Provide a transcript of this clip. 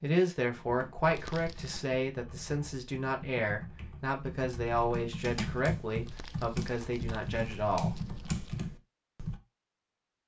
It is, therefore, quite correct to say that the senses do not err, not because they always judge correctly, but because they do not judge at all.